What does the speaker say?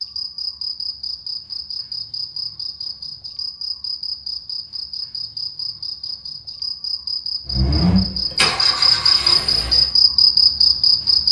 (no speech)